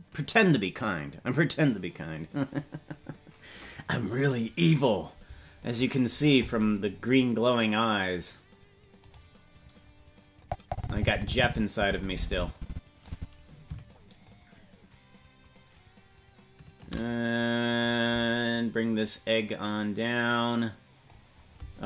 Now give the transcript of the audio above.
Pretend to be kind. I pretend to be kind. I'm really evil, as you can see from the green glowing eyes. I got Jeff inside of me still. And bring this egg on down.